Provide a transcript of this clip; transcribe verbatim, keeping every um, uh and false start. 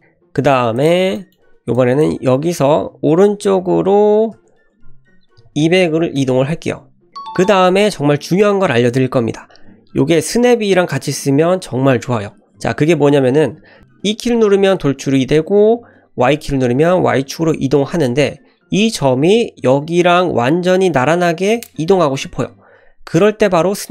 그 다음에 이번에는 여기서 오른쪽으로 이백을 이동을 할게요. 그 다음에 정말 중요한 걸 알려드릴 겁니다. 요게 스냅이랑 같이 쓰면 정말 좋아요. 자, 그게 뭐냐면은 E키를 누르면 돌출이 되고 Y키를 누르면 Y축으로 이동하는데 이 점이 여기랑 완전히 나란하게 이동하고 싶어요. 그럴 때 바로